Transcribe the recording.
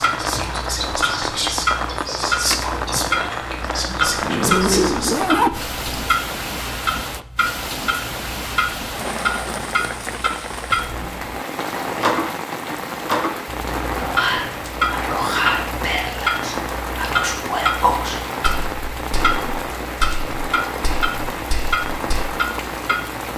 (no speech)